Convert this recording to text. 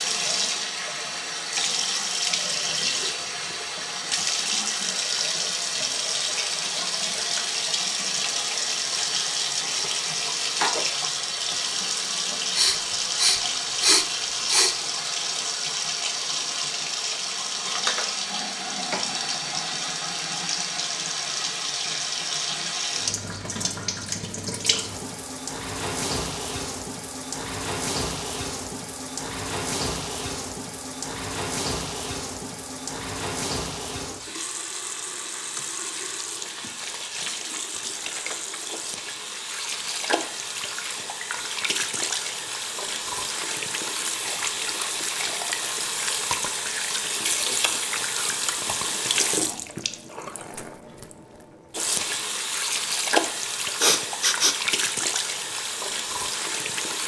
(no speech)